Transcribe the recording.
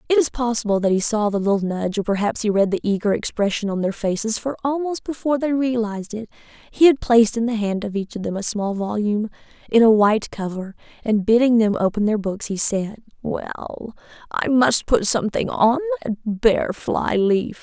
It is possible that he saw the little nudge, or perhaps he read the eager expression on their faces, for almost before they realized it, he had placed in the hand of each of them a small volume in a white cover, and bidding them open their books, he said, "Well, I must put something on that bare fly leaf.